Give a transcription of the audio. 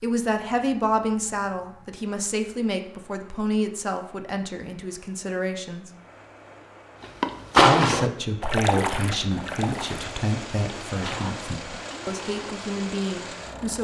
It was that heavy bobbing saddle that he must safely make before the pony itself would enter into his considerations. Why is such a poor, passionate creature to take that for a comfort? Was hate the human being who so